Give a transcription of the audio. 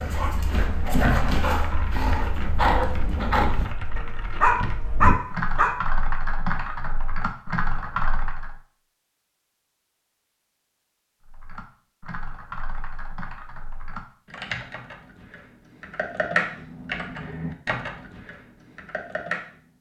(no speech)